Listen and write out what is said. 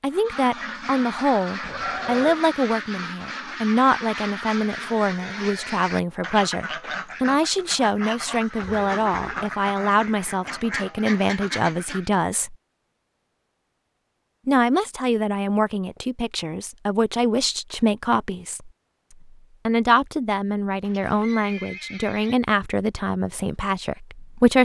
I think that, on the whole, I live like a workman here, and not like an effeminate foreigner who is traveling for pleasure. And I should show no strength of will at all if I allowed myself to be taken advantage of as he does. Now I must tell you that I am working at 2 pictures, of which I wished to make copies, and adopted them in writing their own language during and after the time of St. Patrick, which are